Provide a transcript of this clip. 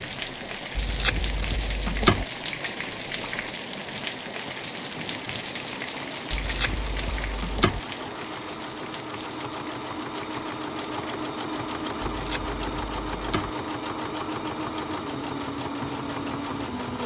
(no speech)